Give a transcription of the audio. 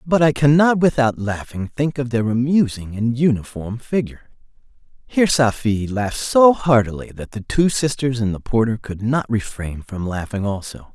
But I cannot without laughing think of their amusing and uniform figure. Here Safie laughed so heartily that the two sisters and the porter could not refrain from laughing also.